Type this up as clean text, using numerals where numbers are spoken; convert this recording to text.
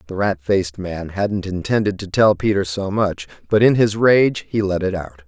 The rat-faced man hadn't intended to tell Peter so much, but in his rage he let it out.